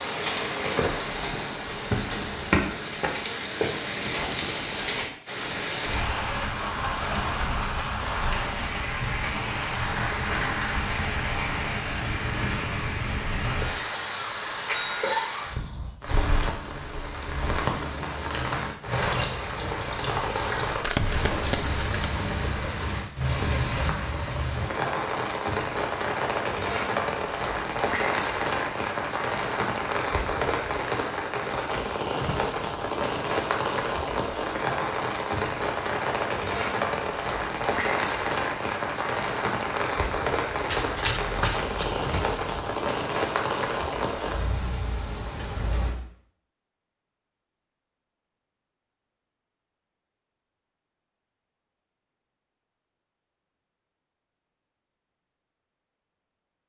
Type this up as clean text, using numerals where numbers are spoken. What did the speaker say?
(no speech)